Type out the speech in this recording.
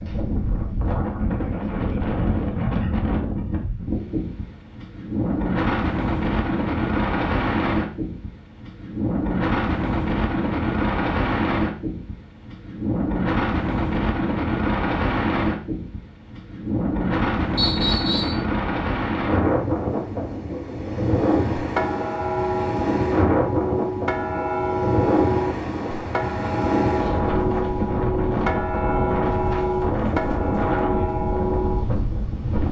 (no speech)